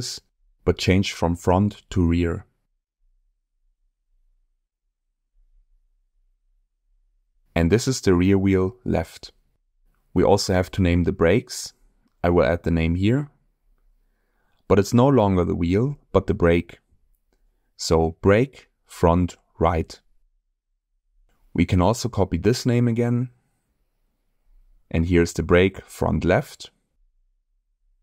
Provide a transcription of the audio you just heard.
but change from front to rear. And this is the rear wheel left. We also have to name the brakes. I will add the name here. But it's no longer the wheel, but the brake. So brake, front, right. We can also copy this name again. And here's the brake, front, left.